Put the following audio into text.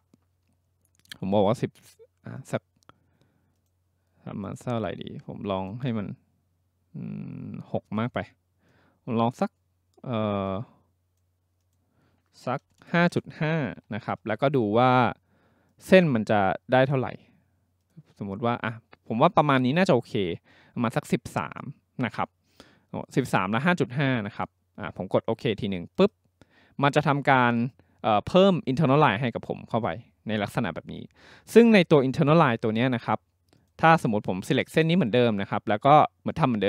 ผมบอกว่า10สักประมาณเท่าไหร่ดีผมลองให้มัน6มากไปผมลองสัก5.5 นะครับแล้วก็ดูว่าเส้นมันจะได้เท่าไหร่สมมติว่าผมว่าประมาณนี้น่าจะโอเคประมาณสัก13นะครับ13แล้ว 5.5 นะครับผมกดโอเคทีหนึ่งปุ๊บมันจะทำการเพิ่ม internal line ให้กับผมเข้าไปในลักษณะแบบนี้ซึ่งในตัว internal line ตัวนี้นะครับถ้าสมมติผม select เส้นนี้เหมือนเดิมนะครับแล้วก็เหมือนทำเหมือนเดิม